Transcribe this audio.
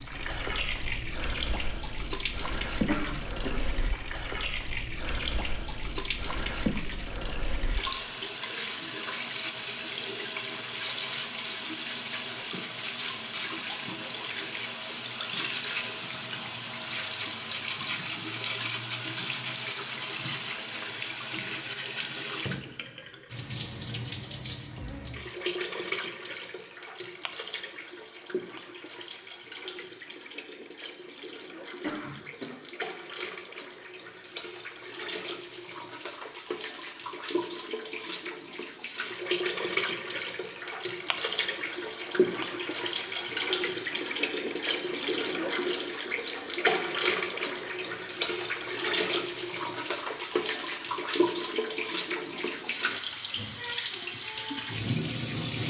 (no speech)